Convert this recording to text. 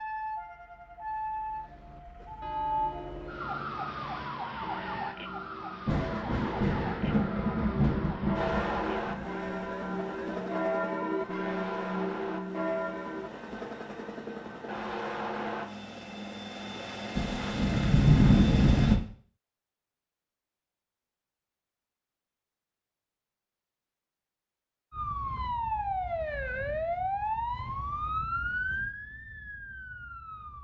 (no speech)